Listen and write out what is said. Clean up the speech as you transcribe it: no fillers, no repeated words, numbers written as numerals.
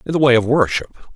in the way of worship.